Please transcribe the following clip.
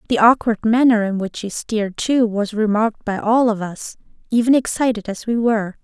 The awkward manner in which he steered too was remarked by all of us, even excited as we were.